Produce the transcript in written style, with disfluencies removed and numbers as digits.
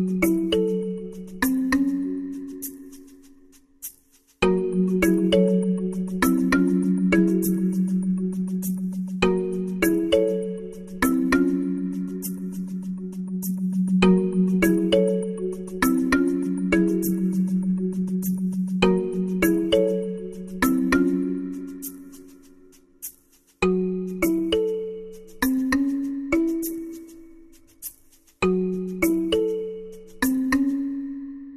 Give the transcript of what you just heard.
(no speech)